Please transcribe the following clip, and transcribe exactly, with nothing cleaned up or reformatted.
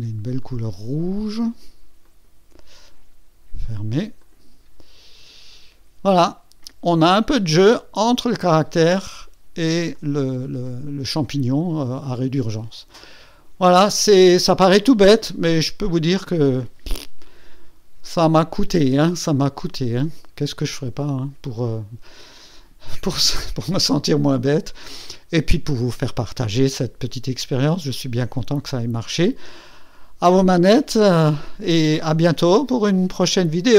Une belle couleur rouge. Fermé. Voilà. On a un peu de jeu entre le caractère et le, le, le champignon euh, arrêt d'urgence. Voilà, c'est, ça paraît tout bête, mais je peux vous dire que ça m'a coûté, hein, ça m'a coûté. Hein. Qu'est-ce que je ferais pas hein, pour, euh, pour, pour me sentir moins bête et puis pour vous faire partager cette petite expérience. Je suis bien content que ça ait marché. À vos manettes euh, et à bientôt pour une prochaine vidéo.